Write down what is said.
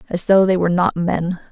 as though they were not men.